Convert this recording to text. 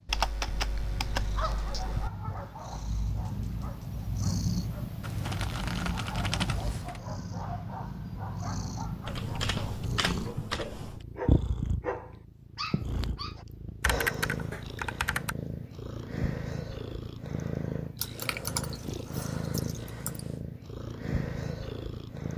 (no speech)